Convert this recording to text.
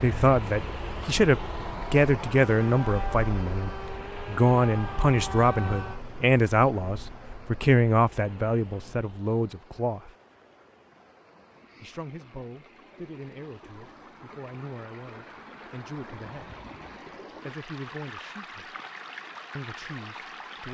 They thought that he should have gathered together a number of fighting men and gone and punished Robin Hood and his outlaws for carrying off that valuable set of loads of cloth. He strung his bow, fitted an arrow to it before I knew where I was, and drew it to the head, as if he was going to shoot me. From the trees